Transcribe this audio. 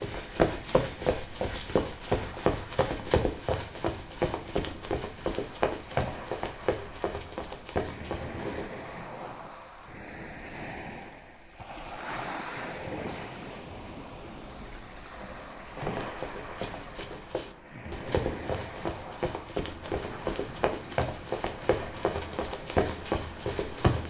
(no speech)